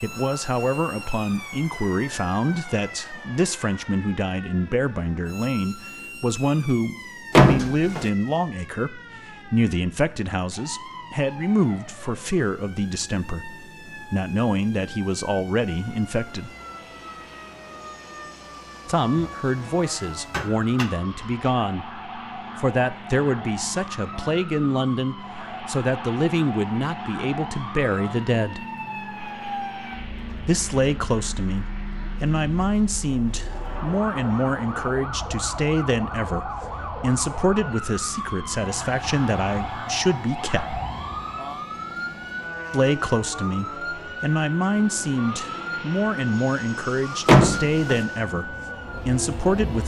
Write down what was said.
It was, however, upon inquiry found that this Frenchman who died in Bearbinder Lane was one who, having lived in Longacre, near the infected houses, had removed for fear of the distemper, not knowing that he was already infected. Some heard voices warning them to be gone, for that there would be such a plague in London, so that the living would not be able to bury the dead. This lay close to me, and my mind seemed more and more encouraged to stay than ever, and supported with a secret satisfaction that I should be kept. Lay close to me, and my mind seemed more and more encouraged to stay than ever, and supported with